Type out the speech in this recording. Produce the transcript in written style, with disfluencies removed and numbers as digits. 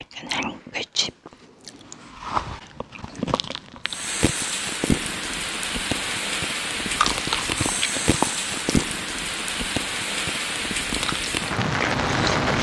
handkerchief.